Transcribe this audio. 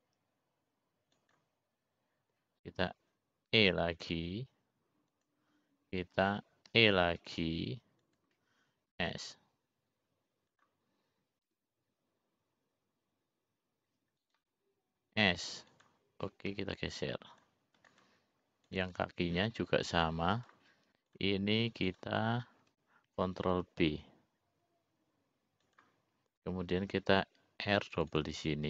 Kita E lagi. Kita E lagi. S. S. Oke, kita geser. Yang kakinya juga sama. Ini kita Ctrl B. Kemudian kita R double di sini.